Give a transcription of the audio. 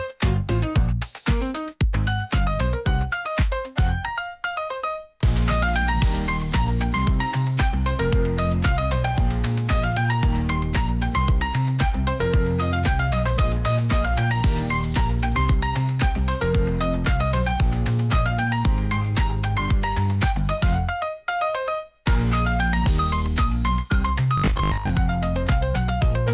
(no speech)